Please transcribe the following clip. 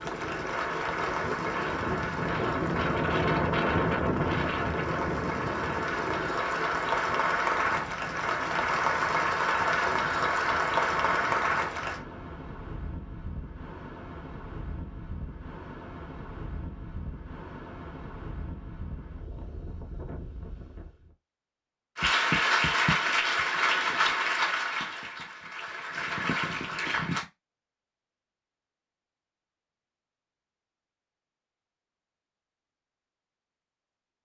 (no speech)